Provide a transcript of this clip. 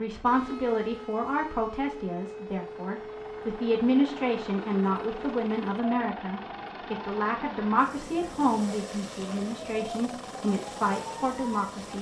Responsibility for our protest is, therefore, with the administration and not with the women of America. If the lack of democracy at home weakens the administration in its fight for democracy